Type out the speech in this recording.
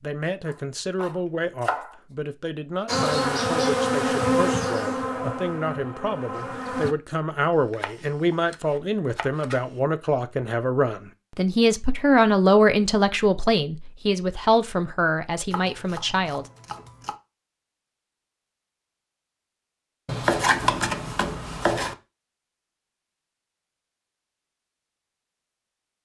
They met a considerable way off, but if they did not find the point which they should first roll, a thing not improbable, they would come our way, and we might fall in with them about 1 o'clock and have a run. Then he has put her on a lower intellectual plane. He is withheld from her as he might from a child.